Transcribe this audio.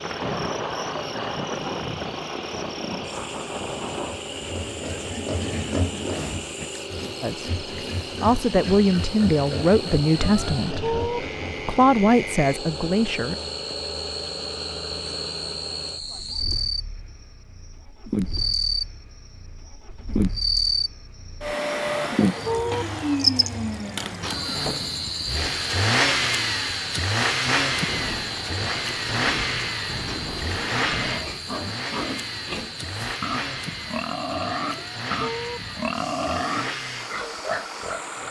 Also that William Tyndale wrote the New Testament. Claude White says a glacier...